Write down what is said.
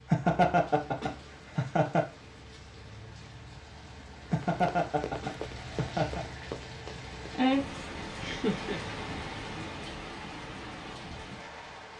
(no speech)